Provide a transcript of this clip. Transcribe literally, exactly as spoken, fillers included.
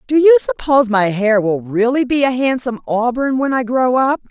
Do you suppose my hair will really be a handsome auburn when I grow up?